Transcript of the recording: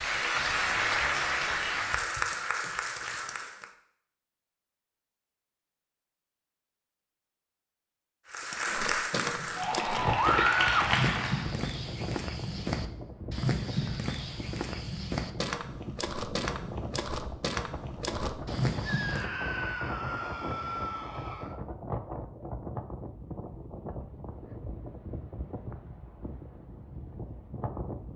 (no speech)